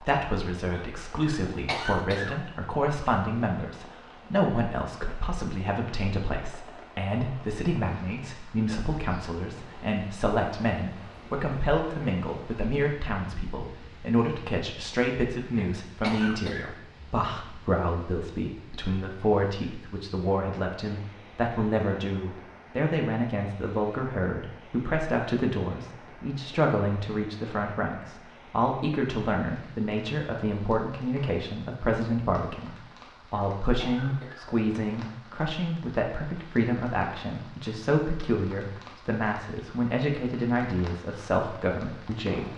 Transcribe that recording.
That was reserved exclusively for resident or corresponding members. No one else could possibly have obtained a place, and the city magnates, municipal councilors, and select men were compelled to mingle with the mere townspeople in order to catch stray bits of news from the interior. "Bah," growled Bilsby, between the 4 teeth which the war had left him. "That will never do." There they ran against the vulgar herd, who pressed up to the doors, each struggling to reach the front ranks, all eager to learn the nature of the important communication of President Barbicane, all pushing, squeezing, crushing with that perfect freedom of action which is so peculiar to the masses when educated in ideas of self-government and change.